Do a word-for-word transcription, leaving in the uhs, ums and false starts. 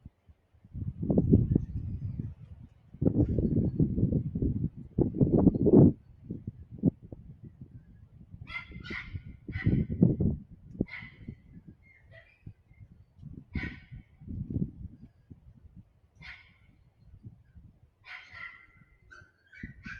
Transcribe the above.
(no speech)